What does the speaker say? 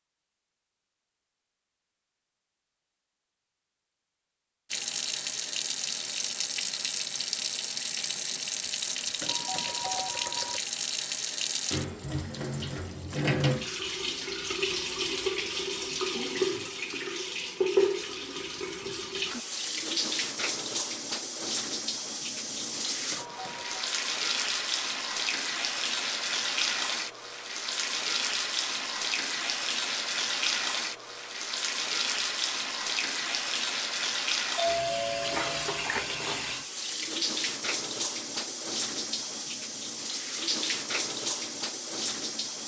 (no speech)